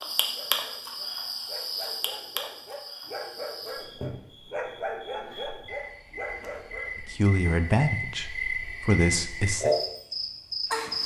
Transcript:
Peculiar advantage for this is